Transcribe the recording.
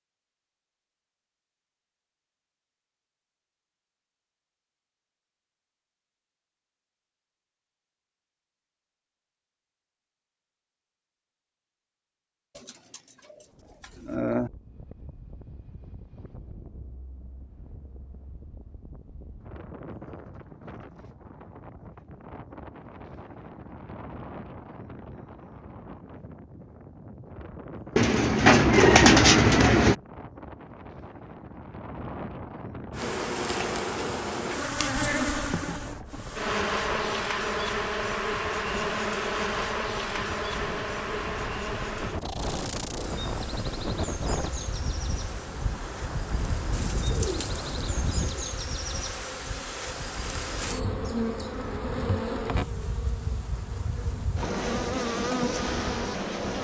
Uh,